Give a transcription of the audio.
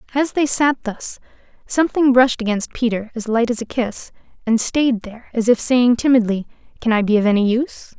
As they sat thus, something brushed against Peter as light as a kiss, and stayed there, as if saying timidly, "Can I be of any use?"